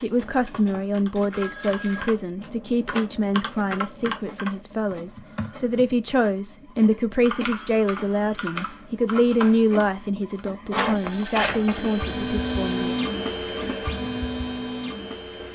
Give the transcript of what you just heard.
It was customary on board these floating prisons to keep each man's crime a secret from his fellows, so that if he chose, and the caprice of his gaolers allowed him, he could lead a new life in his adopted home, without being taunted with his former ignorance.